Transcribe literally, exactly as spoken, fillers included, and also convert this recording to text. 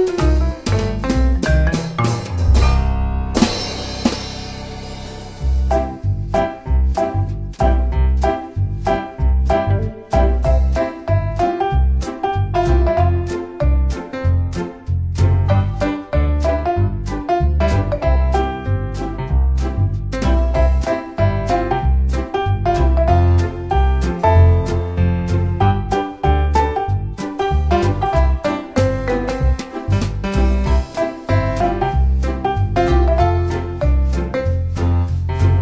(no speech)